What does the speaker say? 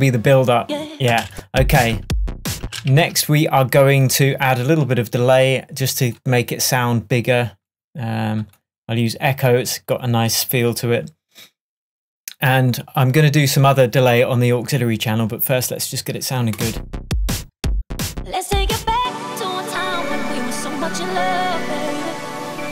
be the build up. Yeah, okay. Next we are going to add a little bit of delay just to make it sound bigger. I'll use echo, it's got a nice feel to it. And I'm going to do some other delay on the auxiliary channel, but first let's just get it sounding good. Let's take it back to a time when we were so much in love, baby.